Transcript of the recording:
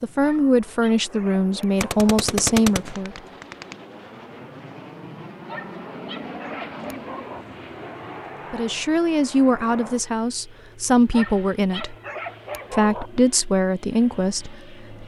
The firm who had furnished the rooms made almost the same report. But as surely as you were out of this house, some people were in it. In fact, did swear at the inquest